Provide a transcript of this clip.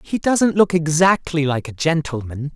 He doesn't look exactly like a gentleman.